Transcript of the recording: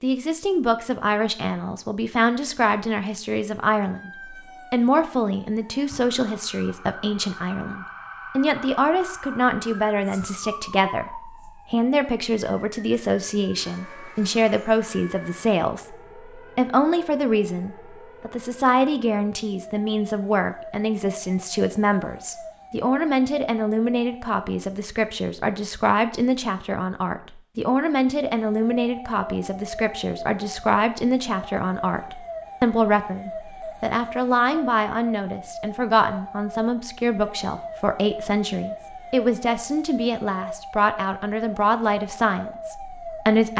The existing books of Irish annals will be found described in our histories of Ireland, and more fully in the 2 social histories of ancient Ireland. And yet the artists could not do better than to stick together, hand their pictures over to the association, and share the proceeds of the sales, if only for the reason that the society guarantees the means of work and existence to its members. The ornamented and illuminated copies of the scriptures are described in the chapter on art. Simple record that after lying by unnoticed and forgotten on some obscure bookshelf for 8 centuries, it was destined to be at last brought out under the broad light of science, and its